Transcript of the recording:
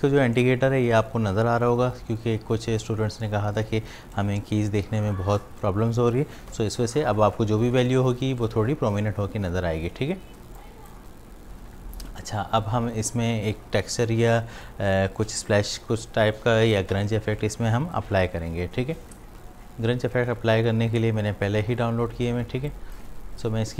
तो जो इंडिकेटर है ये आपको नज़र आ रहा होगा, क्योंकि कुछ स्टूडेंट्स ने कहा था कि हमें कीज़ देखने में बहुत प्रॉब्लम्स हो रही है। सो इस वजह से अब आपको जो भी वैल्यू होगी वो थोड़ी प्रोमिनेंट होकर नज़र आएगी, ठीक है। अच्छा, अब हम इसमें एक टेक्सचर या कुछ स्प्लैश कुछ टाइप का या ग्रंज इफेक्ट इसमें हम अप्लाई करेंगे, ठीक है। ग्रंज इफेक्ट अप्लाई करने के लिए मैंने पहले ही डाउनलोड किए हैं, ठीक है। सो मैं इसकी